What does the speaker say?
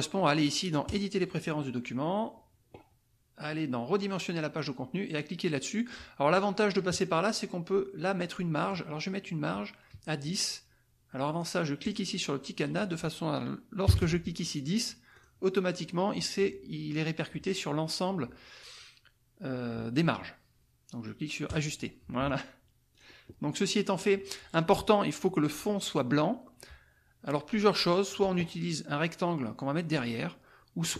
On va aller ici dans éditer les préférences du document, aller dans redimensionner la page de contenu et à cliquer là-dessus. Alors l'avantage de passer par là, c'est qu'on peut là mettre une marge. Alors je vais mettre une marge à 10. Alors avant ça, je clique ici sur le petit cadenas de façon à, lorsque je clique ici 10, automatiquement il est répercuté sur l'ensemble des marges. Donc je clique sur ajuster. Voilà. Donc ceci étant fait, important, il faut que le fond soit blanc. Alors plusieurs choses, soit on utilise un rectangle qu'on va mettre derrière, ou